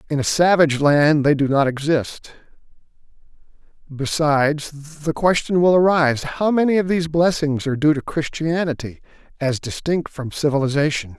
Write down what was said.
In a savage land, they do not exist. Besides, the question will arise, how many of these blessings are due to Christianity, as distinct from civilization?